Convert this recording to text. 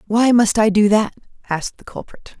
"Why must I do that?" asked the culprit.